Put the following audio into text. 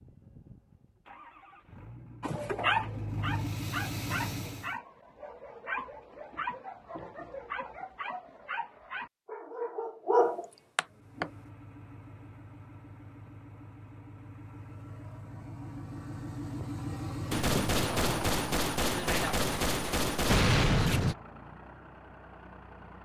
(no speech)